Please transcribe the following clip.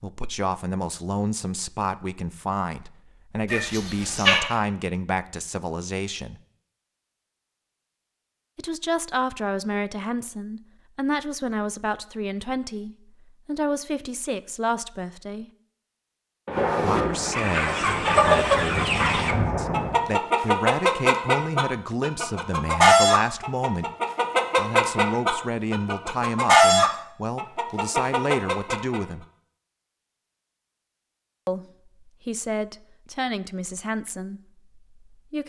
We'll put you off in the most lonesome spot we can find, and I guess you'll be some time getting back to civilization. It was just after I was married to Hansen, and that was when I was about 23, and I was 56 last birthday. Potter says that Eradicate only had a glimpse of the man at the last moment. I'll have some ropes ready and we'll tie him up and, well, we'll decide later what to do with him. He said, turning to Mrs. Hansen. You